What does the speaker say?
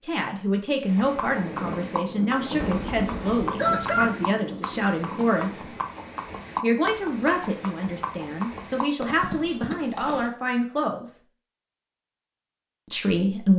Tad, who had taken no part in the conversation, now shook his head slowly, which caused the others to shout in chorus. "You're going to rough it, you understand, so we shall have to leave behind all our fine clothes." Tree and